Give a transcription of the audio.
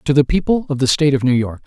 To the people of the state of New York,